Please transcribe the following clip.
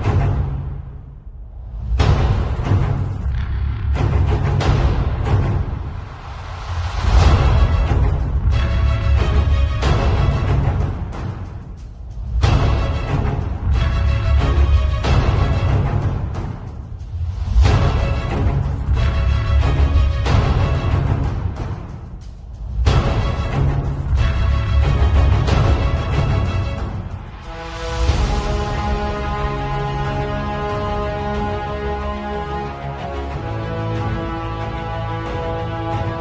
(no speech)